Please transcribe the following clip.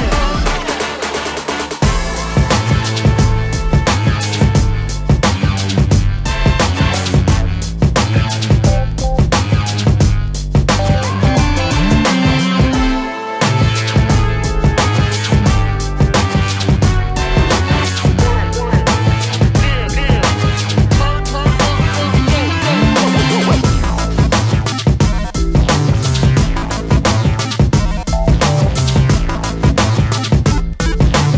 (no speech)